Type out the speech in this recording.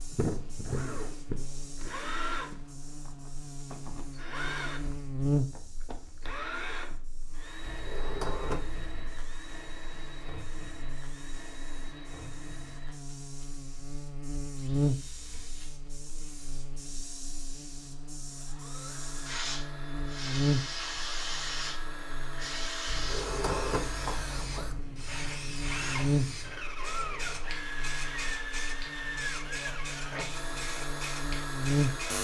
(no speech)